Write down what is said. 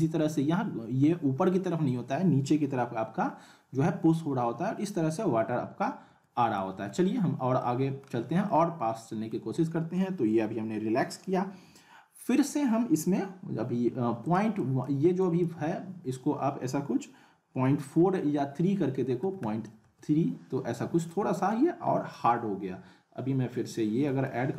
इसी तरह से यहाँ ये ऊपर की तरफ नहीं होता है, नीचे की तरफ आपका जो है पुश हो रहा होता है, इस तरह से वाटर आपका आ रहा होता है। चलिए हम और आगे चलते हैं और पास चलने की कोशिश करते हैं। तो ये अभी हमने रिलैक्स किया, फिर से हम इसमें अभी पॉइंट ये जो अभी है इसको आप ऐसा कुछ 0.4 या 3 करके देखो, 0.3, तो ऐसा कुछ थोड़ा सा ये और हार्ड हो गया। अभी मैं फिर से ये अगर ऐड